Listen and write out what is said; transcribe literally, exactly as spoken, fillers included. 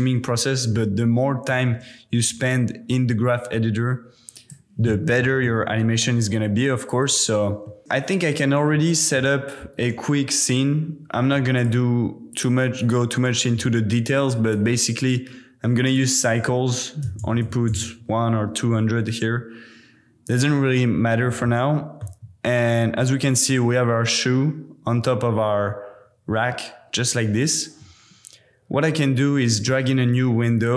process, but the more time you spend in the graph editor, the better your animation is gonna be, of course. So I think I can already set up a quick scene. I'm not gonna do too much, go too much into the details, but basically I'm gonna use cycles, only put one or two hundred here. Doesn't really matter for now. And as we can see, we have our shoe on top of our rack, just like this. What I can do is drag in a new window